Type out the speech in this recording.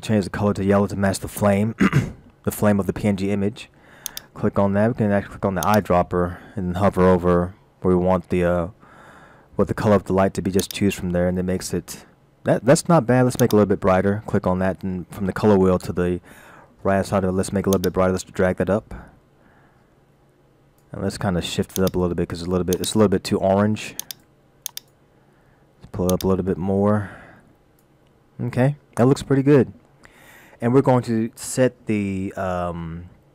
change the color to yellow to match the flame, the flame of the PNG image. Click on that. We can actually click on the eyedropper and hover over where we want the color of the light to be. Just choose from there, and it makes it. That's not bad. Let's make it a little bit brighter. Click on that, and from the color wheel to the right side of it, let's make it a little bit brighter. Let's drag that up, and let's kind of shift it up a little bit because it's a little bit too orange. Let's pull it up a little bit more. Okay, that looks pretty good. And we're going to set the